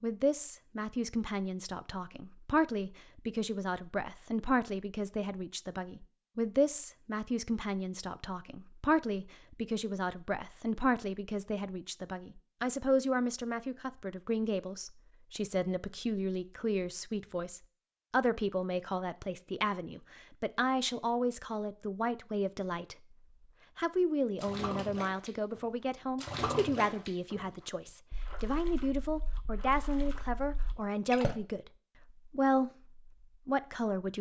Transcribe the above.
With this, Matthew's companion stopped talking, partly because she was out of breath, and partly because they had reached the buggy. With this, Matthew's companion stopped talking, partly because she was out of breath, and partly because they had reached the buggy. "I suppose you are Mr. Matthew Cuthbert of Green Gables?" she said in a peculiarly clear, sweet voice. "Other people may call that place the Avenue, but I shall always call it the White Way of Delight. Have we really only another mile to go before we get home? Which would you rather be if you had the choice? Divinely beautiful, or dazzlingly clever, or angelically good? Well, what color would you